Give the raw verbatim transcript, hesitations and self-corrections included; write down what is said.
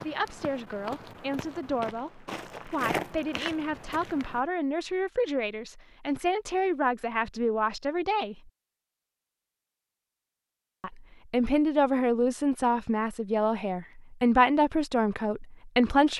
The upstairs girl answered the doorbell. Why, they didn't even have talcum powder and nursery refrigerators, and sanitary rugs that have to be washed every day. And pinned it over her loose and soft mass of yellow hair, and buttoned up her storm coat, and plunged